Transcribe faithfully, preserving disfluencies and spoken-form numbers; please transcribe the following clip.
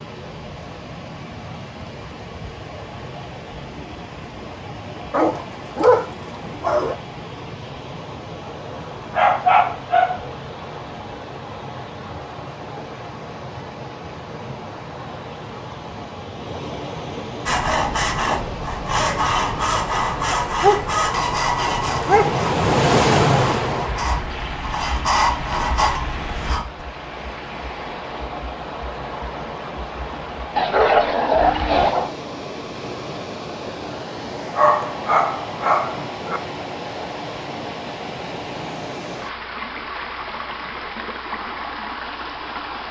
(no speech)